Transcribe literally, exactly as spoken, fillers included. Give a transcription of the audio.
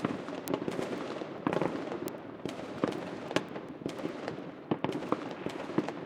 (no speech)